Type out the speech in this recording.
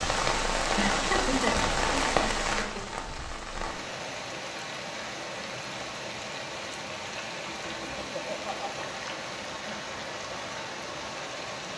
(no speech)